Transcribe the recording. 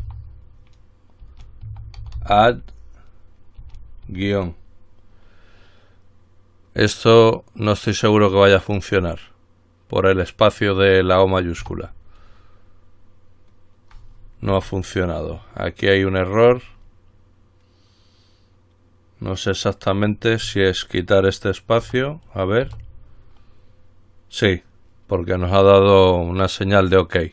add guión. Esto no estoy seguro que vaya a funcionar por el espacio de la O mayúscula. No ha funcionado. Aquí hay un error. No sé exactamente si es quitar este espacio. A ver. Sí, porque nos ha dado una señal de OK.